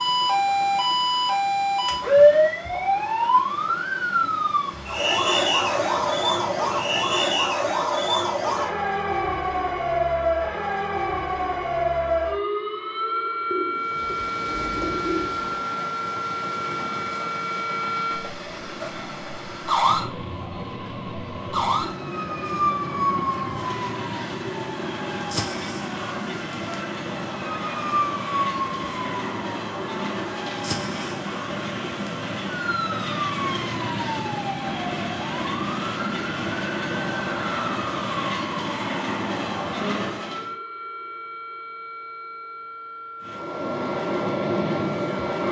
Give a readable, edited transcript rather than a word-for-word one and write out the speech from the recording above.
(no speech)